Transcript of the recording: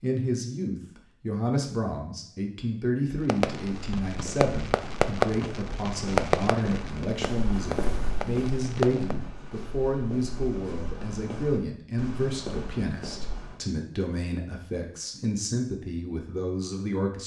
In his youth, Johannes Brahms, 1833 to 1897, a great apostle of modern intellectual music, made his debut before the musical world as a brilliant and versatile pianist. Intimate domain effects in sympathy with those of the orchestra